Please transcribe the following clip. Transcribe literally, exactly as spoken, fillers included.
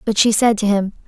But she said to him,